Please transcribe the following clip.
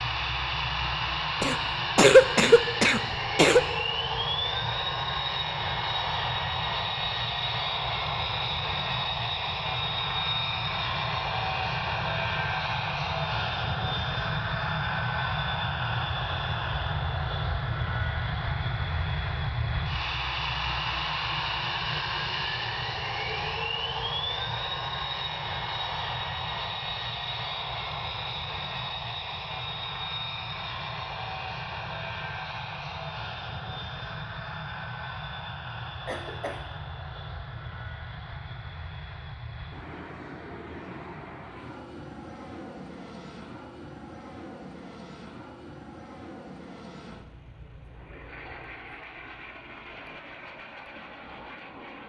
(no speech)